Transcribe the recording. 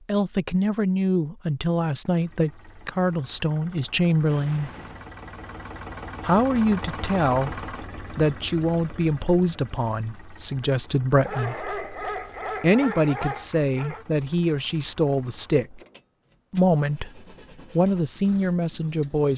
Elphick never knew until last night that Cardlestone is Chamberlain. How are you to tell that she won't be imposed upon? Suggested Breton. Anybody could say that he or she stole the stick. Moment. One of the senior messenger boys